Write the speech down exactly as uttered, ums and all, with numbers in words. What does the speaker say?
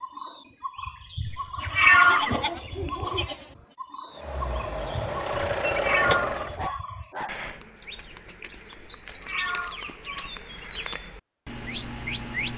(no speech)